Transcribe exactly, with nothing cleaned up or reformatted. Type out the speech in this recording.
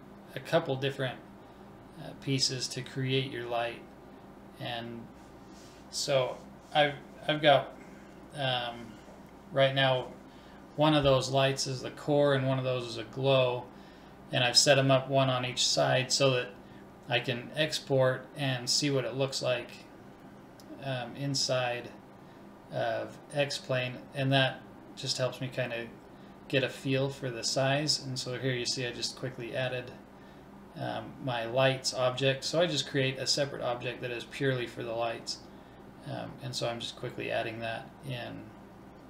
a couple different uh, pieces to create your light. And so I've, I've got um, right now one of those lights is the core and one of those is a glow, and I've set them up one on each side so that I can export and see what it looks like um, inside of X-Plane, and that just helps me kind of get a feel for the size. And so here you see I just quickly added um, my lights object, so I just create a separate object that is purely for the lights, um, and so I'm just quickly adding that in